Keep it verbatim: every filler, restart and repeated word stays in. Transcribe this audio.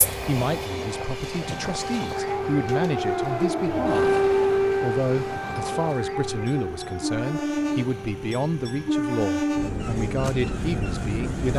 He might leave his property to trustees who would manage it on his behalf, although, as far as Britannula was concerned, he would be beyond the reach of law and regarded even as being without